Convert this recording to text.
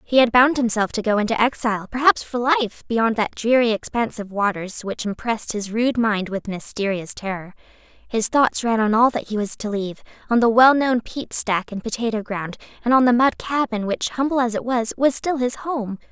He had bound himself to go into exile, perhaps for life, beyond that dreary expanse of waters which impressed his rude mind with mysterious terror. His thoughts ran on all that he was to leave, on the well-known peat stack and potato ground, and on the mud cabin which, humble as it was still his home.